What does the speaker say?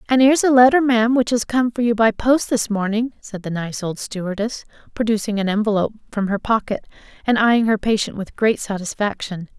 "And here's a letter, ma'am, which has come for you by post this morning," said the nice old stewardess, producing an envelope from her pocket and eyeing her patient with great satisfaction.